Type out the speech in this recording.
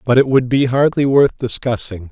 but it would be hardly worth discussing.